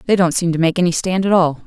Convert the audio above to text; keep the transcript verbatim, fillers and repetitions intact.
They don't seem to make any stand at all.